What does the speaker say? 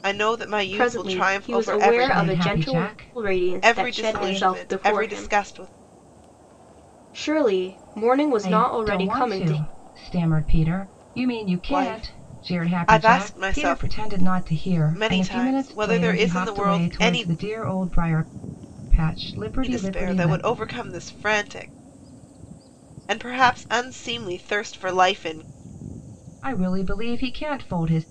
I know that my youth will triumph over everything. He was aware of a gentle radiance that shed itself before him. Disgust with. Surely, morning was not already coming to him. Stammered Peter. You mean you can't? Jeered Happy Jack. I've asked myself Peter pretended not to hear. Many times whether there is in the world any the dear old briar patch, despair that would overcome this frantic and perhaps unseemly thirst for life in me. I really believe he can't fold his